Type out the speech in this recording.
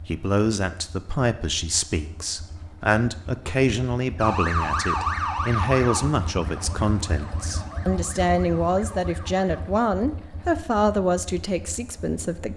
He blows at the pipe as she speaks, and, occasionally bubbling at it, inhales much of its contents. Understanding was that if Janet won, her father was to take 6pence of the